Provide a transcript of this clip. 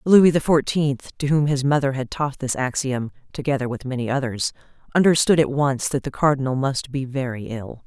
Louis XIV, to whom his mother had taught this axiom, together with many others, understood at once that the cardinal must be very ill.